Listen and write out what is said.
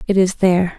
It is there.